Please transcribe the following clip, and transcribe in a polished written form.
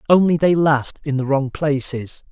only they laughed in the wrong places.